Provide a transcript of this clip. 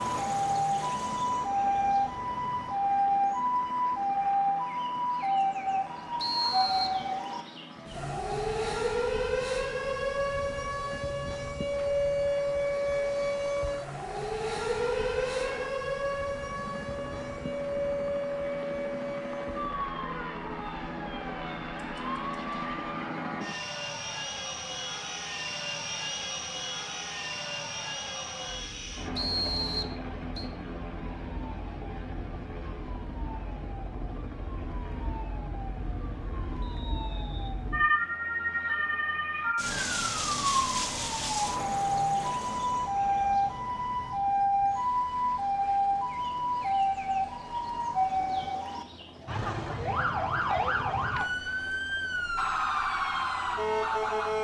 (no speech)